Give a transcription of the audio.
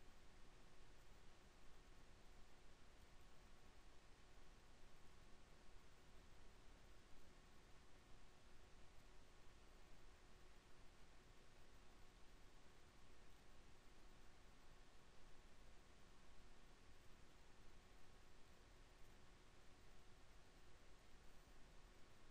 (no speech)